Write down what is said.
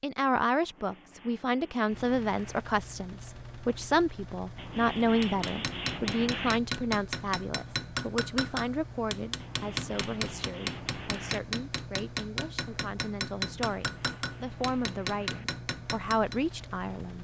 In our Irish books, we find accounts of events or customs, which some people, not knowing better, would be inclined to pronounce fabulous, but which we find recorded as sober history by certain great English and continental historians. The form of the writing, or how it reached Ireland,